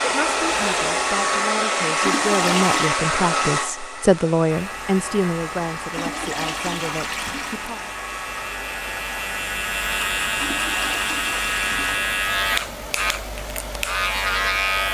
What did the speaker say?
Trusting people that the latter case is rarely met with in practice, said the lawyer, and stealing a glance at Alexei Alexandrovich, he paused.